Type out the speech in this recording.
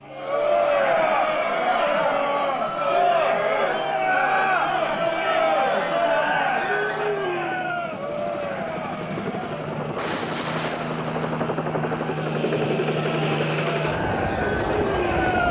(no speech)